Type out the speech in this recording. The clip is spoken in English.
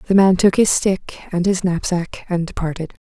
The man took his stick and his knapsack and departed.